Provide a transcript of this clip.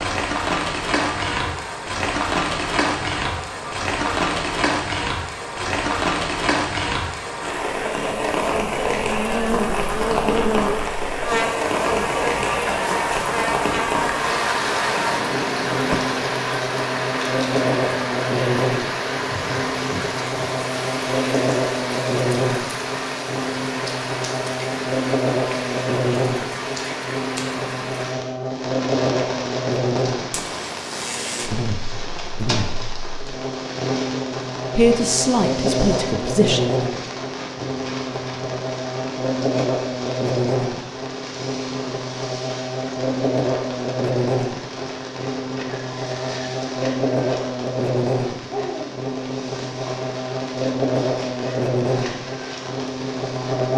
Here to slight his political position.